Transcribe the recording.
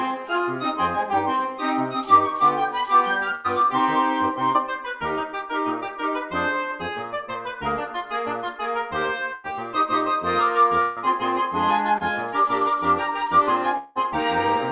(no speech)